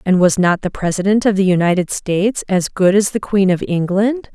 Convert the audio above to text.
And was not the President of the United States as good as the Queen of England?